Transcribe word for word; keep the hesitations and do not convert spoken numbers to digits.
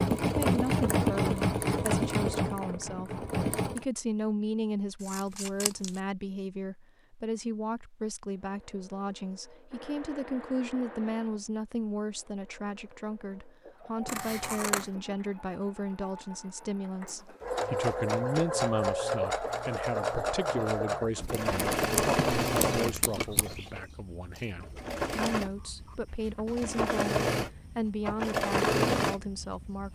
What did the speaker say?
He made nothing of Merlin, as he chose to call himself. He could see no meaning in his wild words and mad behavior, but as he walked briskly back to his lodgings, he came to the conclusion that the man was nothing worse than a tragic drunkard, haunted by terrors engendered by overindulgence in stimulants. He took an immense amount of snuff and had a particularly graceful manner of puffing a lace ruffle with the back of one hand. No notes, but paid always in gold, and beyond the fact that he called himself Mark